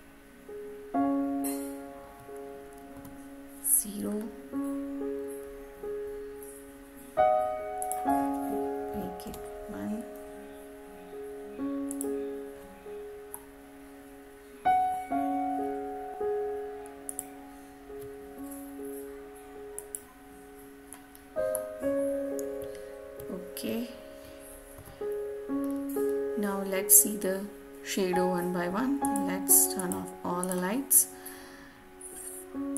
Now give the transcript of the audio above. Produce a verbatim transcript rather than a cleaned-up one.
zero, make it one, okay. Now let's see the shadow one by one. Let's turn off all the lights.